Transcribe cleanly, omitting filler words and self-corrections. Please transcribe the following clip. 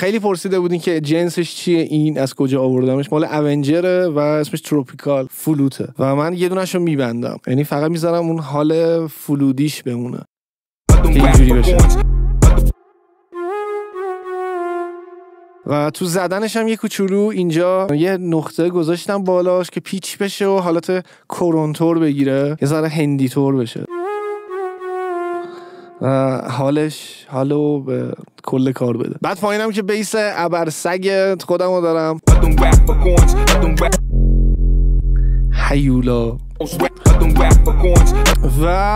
خیلی پرسیده بودین که جنسش چیه، این از کجا آوردمش. مال اونجره و اسمش تروپیکال فلوته و من یه دونه‌شو میبندم، یعنی فقط میذارم اون حال فلودیش بمونه اینجوری بشه. و تو زدنش هم یه کوچولو اینجا یه نقطه گذاشتم بالاش که پیچ بشه و حالت کورونتور بگیره، یه ذره هندی تور بشه و حالو به کل کار بده. بعد پایینم که بیس ابرسگ خودمو دارم، هیولا و